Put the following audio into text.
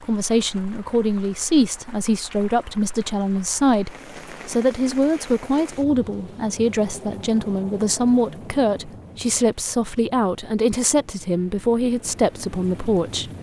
Conversation accordingly ceased as he strode up to Mr. Challoner's side, so that his words were quite audible as he addressed that gentleman with a somewhat curt. She slipped softly out and intercepted him before he had stepped upon the porch.